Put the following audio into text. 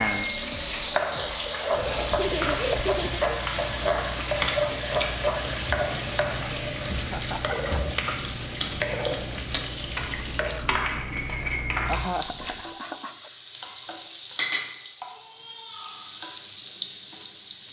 (no speech)